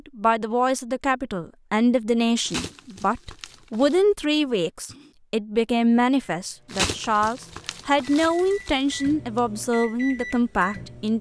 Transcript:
by the voice of the capital and of the nation. But within 3 weeks, it became manifest that Charles had no intention of observing the compact in